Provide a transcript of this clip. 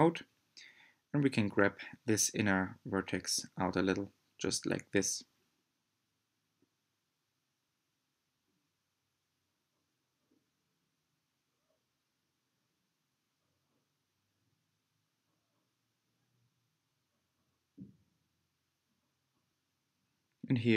out, and we can grab this inner vertex out a little, just like this. And here